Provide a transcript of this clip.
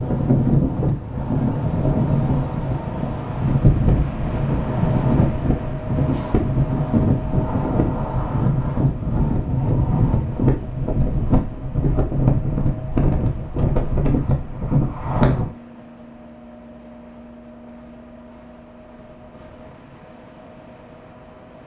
(no speech)